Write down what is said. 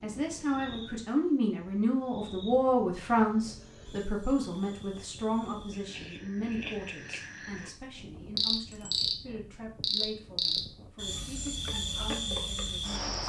As this, however, could only mean a renewal of the war with France, the proposal met with strong opposition in many quarters, and especially in Amsterdam. The trap laid for them, for the treaties and